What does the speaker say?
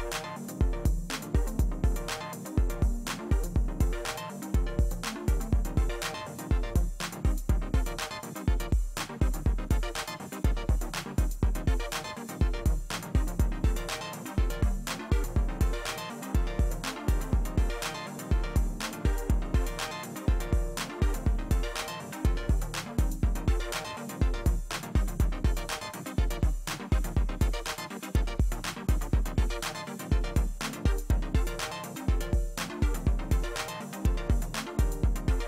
(no speech)